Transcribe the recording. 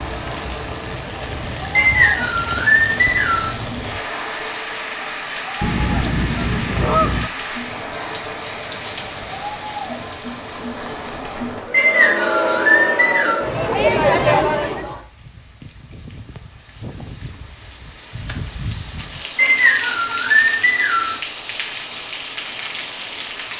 (no speech)